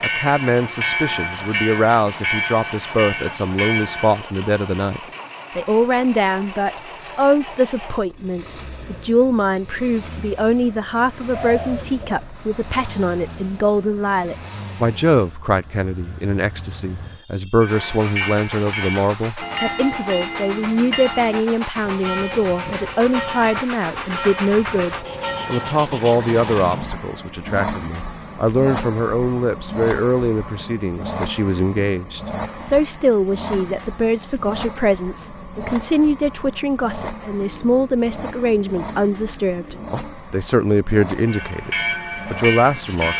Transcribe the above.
A cabman's suspicions would be aroused if he dropped us both at some lonely spot in the dead of the night. They all ran down, but, oh disappointment! The jewel mine proved to be only the half of a broken teacup with a pattern on it in golden lilac. "By Jove!" cried Kennedy, in an ecstasy, as Burger swung his lantern over the marble. At intervals they renewed their banging and pounding on the door, but it only tired them out and did no good. On the top of all the other obstacles which attracted me, I learned from her own lips very early in the proceedings that she was engaged. So still was she that the birds forgot her presence, and continued their twittering gossip and their small domestic arrangements undisturbed. They certainly appeared to indicate it. But your last remark